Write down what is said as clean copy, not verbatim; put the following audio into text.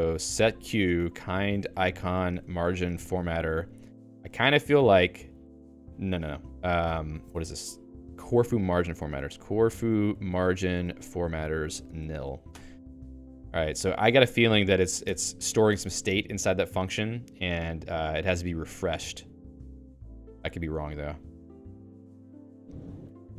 So set queue, kind icon, margin, formatter. I kind of feel like, no. What is this? Corfu margin formatters. Corfu margin formatters nil. All right, so I got a feeling that it's storing some state inside that function, and it has to be refreshed. I could be wrong though.